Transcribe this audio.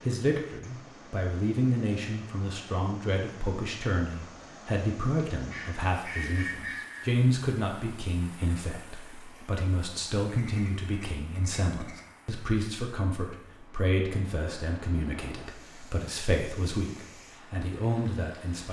His victory, by relieving the nation from the strong dread of Popish tyranny, had deprived him of half his influence. James could not be king in effect, but he must still continue to be king in semblance. His priests for comfort prayed, confessed, and communicated, but his faith was weak, and he owned that in spite